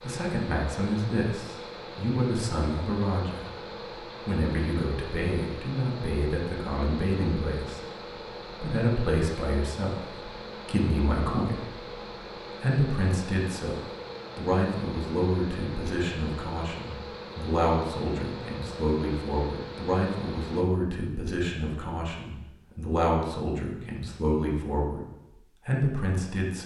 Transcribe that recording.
The second maxim is this: you are the son of a Raja. Whenever you go to bathe, do not bathe at the common bathing place, but at a place by yourself. Give me my coin. And the prince did so. The rifle was lowered to a position of caution. The loud soldier came slowly forward. The rifle was lowered to a position of caution, and the loud soldier came slowly forward. And the prince did so.